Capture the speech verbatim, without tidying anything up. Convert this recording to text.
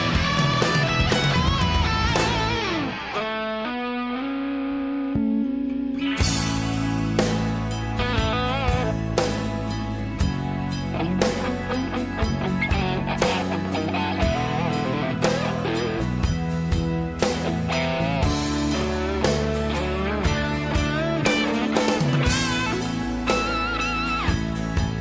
(no speech)